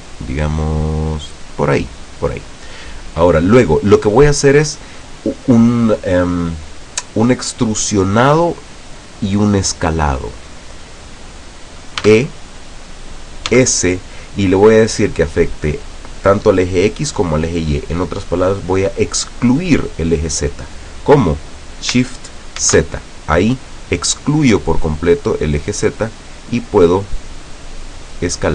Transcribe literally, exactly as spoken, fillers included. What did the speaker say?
digamos, por ahí, por ahí. Ahora, luego, lo que voy a hacer es un, um, un extrusionado y un escalado. E, S, y le voy a decir que afecte tanto al eje X como al eje Y. En otras palabras, voy a excluir el eje Z. ¿Cómo? Shift Z. Ahí excluyo por completo el eje Z y puedo escalar.